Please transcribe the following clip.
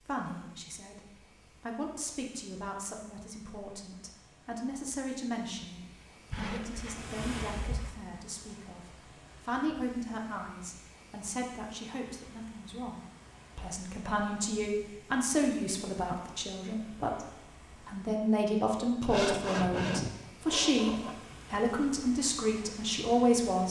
"Fanny," she said, "I want to speak to you about something that is important and necessary to mention, and yet it is a very delicate affair to speak of." Fanny opened her eyes and said that she hoped that nothing was wrong. "Pleasant companion to you, and so useful about the children, but—" And then Lady Lufton paused for a moment, for she, eloquent and discreet as she always was,